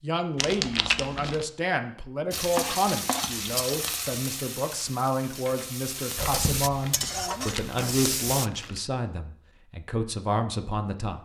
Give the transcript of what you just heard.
Young ladies don't understand political economy, you know, said Mr. Brooks, smiling towards Mr. Casaubon, with an unroofed launch beside them and coats of arms upon the top.